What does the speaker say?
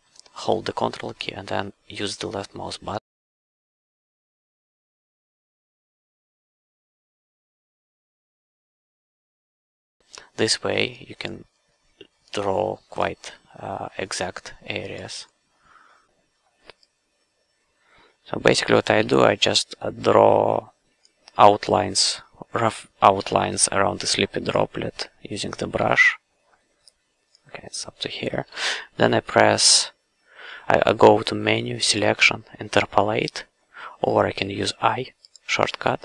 hold the Ctrl key and then use the left mouse button this way you can draw quite exact areas. So basically what I do, I just draw outlines, rough outlines around the Sleepy Droplet using the brush. Okay, it's up to here. Then I go to Menu, Selection, Interpolate, or I can use I shortcut.